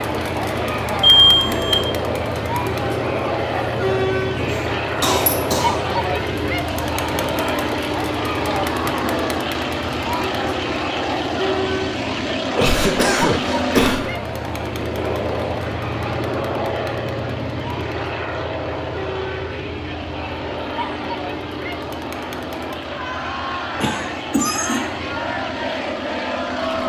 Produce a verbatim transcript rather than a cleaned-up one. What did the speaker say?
(no speech)